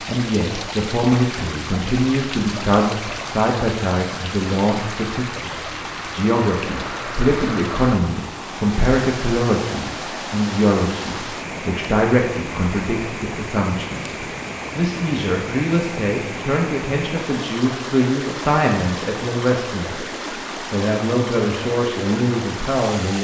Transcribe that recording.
And yet, the former history continues to discuss cybertypes and the laws of statistics, geography, political economy, comparative philosophy, and geology, which directly contradict its assumptions. This leisure real estate turned the attention of the Jews to the use of diamonds as an investment. They have no better source of means of power than